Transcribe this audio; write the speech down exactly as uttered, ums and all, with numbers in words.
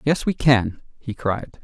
"Yes, we can," he cried.